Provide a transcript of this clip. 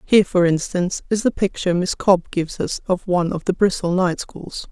Here, for instance, is the picture Miss Cobb gives us of one of the Bristol night schools.